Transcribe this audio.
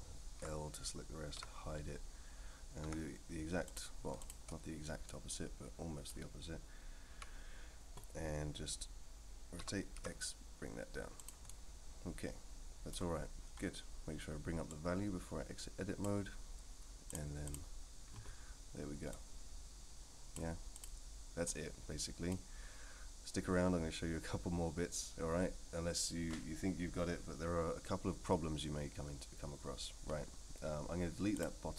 L to select the rest, hide it, and do the exact, well, not the exact opposite, but almost the opposite, and just rotate X, bring that down. Okay, that's alright, good. Make sure I bring up the value before I exit edit mode, and then there we go. Yeah, that's it basically. Stick around, I'm going to show you a couple more bits, alright, unless you think you've got it, but there are a couple of problems you may come across. Right, I'm going to delete that bottom